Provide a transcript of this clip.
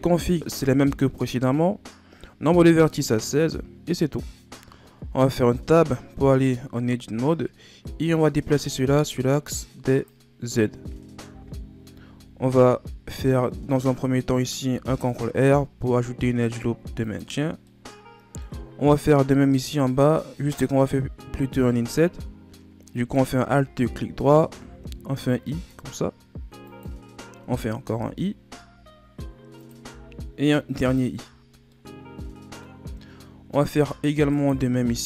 Config, c'est la même que précédemment. Nombre de vertices à 16 et c'est tout. On va faire un tab pour aller en Edit Mode et on va déplacer cela sur l'axe des Z. On va faire dans un premier temps ici un CTRL R pour ajouter une edge loop de maintien. On va faire de même ici en bas, juste qu'on va faire plutôt un inset. Du coup on fait un Alt, clic droit, on fait un I comme ça. On fait encore un I et un dernier I. On va faire également de même ici.